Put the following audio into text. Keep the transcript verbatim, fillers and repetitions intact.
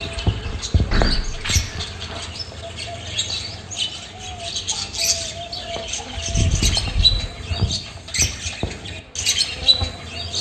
(no speech)